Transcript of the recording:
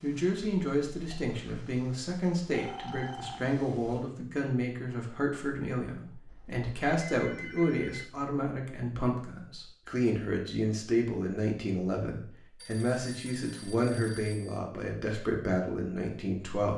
New Jersey enjoys the distinction of being the second state to break the stranglehold of the gun makers of Hartford and Ilion, and to cast out the odious automatic and pump guns. Clean her a Gene Staple in 1911, and Massachusetts won her Bayne law by a desperate battle in 1912.